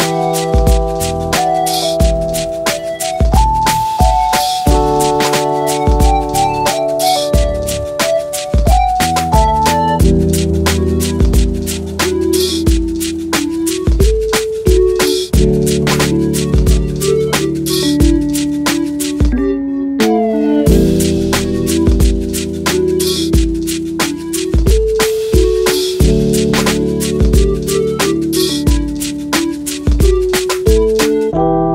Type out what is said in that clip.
(no speech)